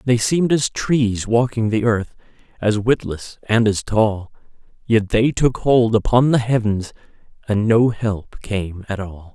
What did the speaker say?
They seemed as trees walking the earth, as witless and as tall, yet they took hold upon the heavens, and no help came at all.